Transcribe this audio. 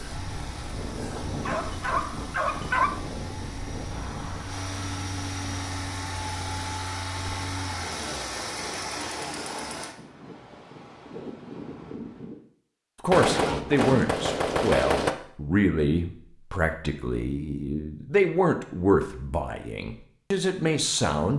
Of course, they weren't, well, really, practically, they weren't worth buying. As it may sound,